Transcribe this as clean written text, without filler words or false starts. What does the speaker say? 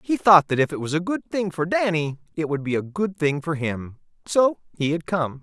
He thought that if it was a good thing for Danny, it would be a good thing for him. So he had come.